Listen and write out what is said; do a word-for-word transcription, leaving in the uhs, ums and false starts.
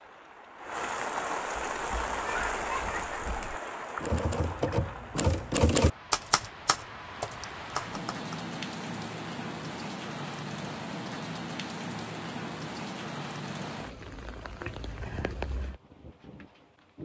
(no speech)